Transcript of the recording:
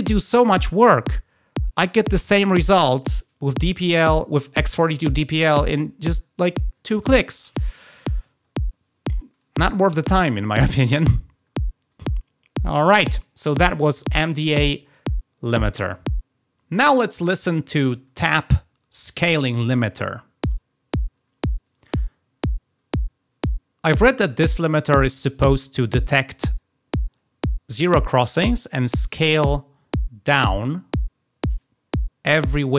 do so much work, I get the same result with DPL, with X42 DPL in just like 2 clicks. Not worth the time, in my opinion. All right, so that was MDA limiter. Now let's listen to tap scaling limiter. I've read that this limiter is supposed to detect 0 crossings and scale down every way